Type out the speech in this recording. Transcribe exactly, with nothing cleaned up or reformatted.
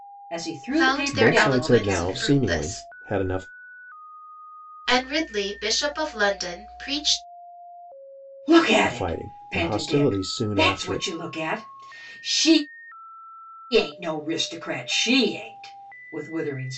As he threw the paper down, Maxwell now, seemingly, had enough. And Ridley, Bishop of London, preached. Look at fighting. The hostilities soon after. That's what you look at. She ain't no aristocrat, she ain't, with withering